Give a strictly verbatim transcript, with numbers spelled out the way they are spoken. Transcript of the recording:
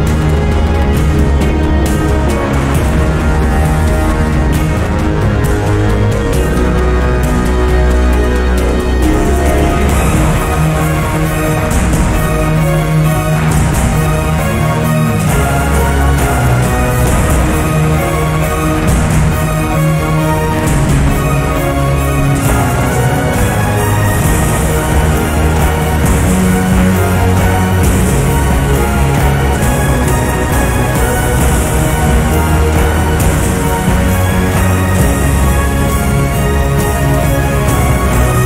(no speech)